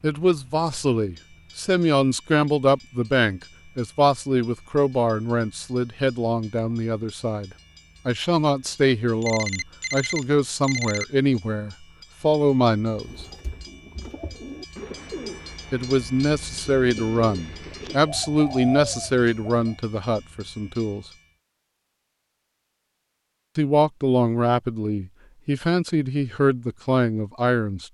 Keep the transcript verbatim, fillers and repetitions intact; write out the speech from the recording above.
It was Vasily. Semyon scrambled up the bank as Vasily with crowbar and wrench slid headlong down the other side. I shall not stay here long. I shall go somewhere, anywhere. Follow my nose. It was necessary to run. Absolutely necessary to run to the hut for some tools. As he walked along rapidly, he fancied he heard the clang of irons